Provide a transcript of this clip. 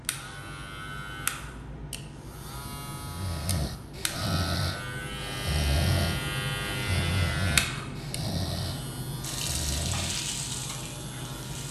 (no speech)